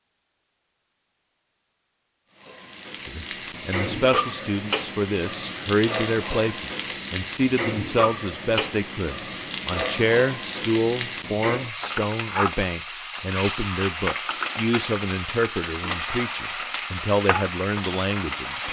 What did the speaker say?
And the special students for this hurried to their places and seated themselves as best they could, on chair, stool, form, stone, or bank, and opened their books, use of an interpreter when preaching, until they had learned the language of the